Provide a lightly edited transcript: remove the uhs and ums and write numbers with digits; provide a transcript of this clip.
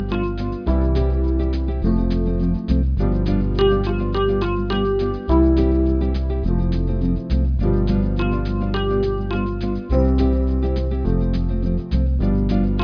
(no speech)